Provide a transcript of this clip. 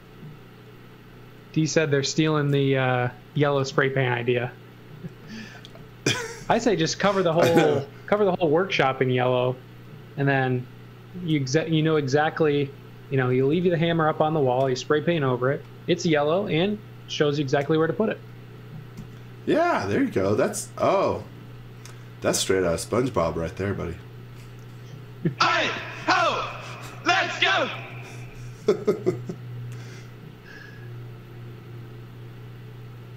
D said they're stealing the yellow spray paint idea. I say just cover the whole workshop in yellow, and then you know exactly, you leave the hammer up on the wall, you spray paint over it. It's yellow and shows you exactly where to put it. Yeah, there you go. That's straight out of SpongeBob right there, buddy. Hey, ho, let's go.